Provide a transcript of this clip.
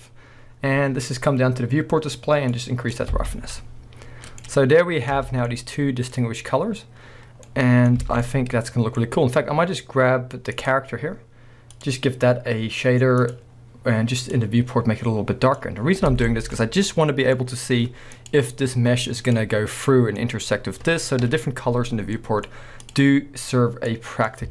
And this has come down to the viewport display and just increase that roughness. So there we have now these two distinguished colors. And I think that's gonna look really cool. In fact, I might just grab the character here, just give that a shader, and just in the viewport make it a little bit darker. And the reason I'm doing this is because I just want to be able to see if this mesh is going to go through and intersect with this. So the different colors in the viewport do serve a practical